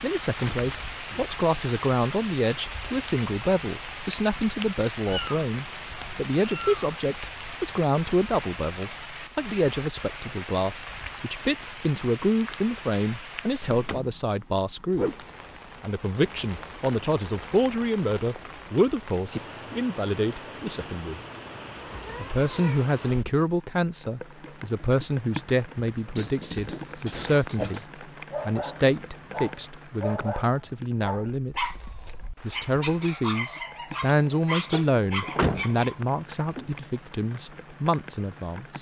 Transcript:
In the second place, hot glasses are ground on the edge to a single bevel to snap into the bezel or frame, but the edge of this object is ground to a double bevel, like the edge of a spectacle glass, which fits into a groove in the frame and is held by the sidebar screw. And a conviction on the charges of forgery and murder would, of course, invalidate the second rule. A person who has an incurable cancer is a person whose death may be predicted with certainty, and its date fixed within comparatively narrow limits. This terrible disease stands almost alone in that it marks out its victims months in advance.